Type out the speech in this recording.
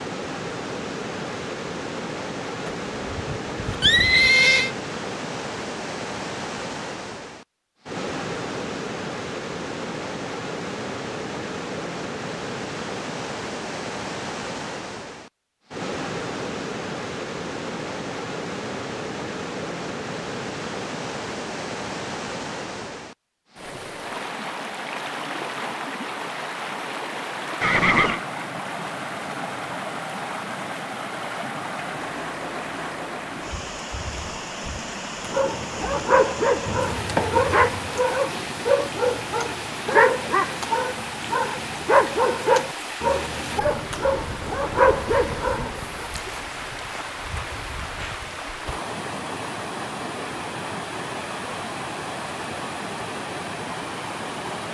(no speech)